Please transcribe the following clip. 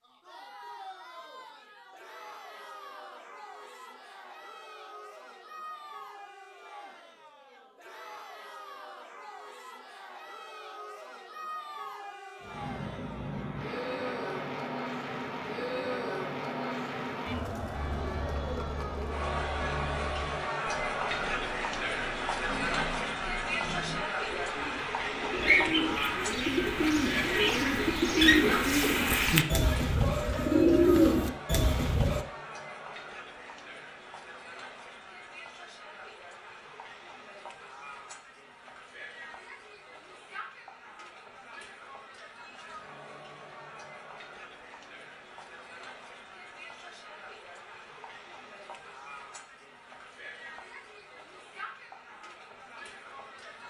(no speech)